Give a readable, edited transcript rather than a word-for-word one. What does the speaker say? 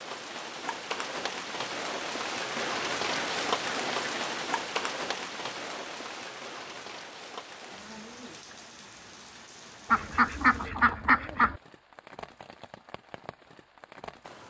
(no speech)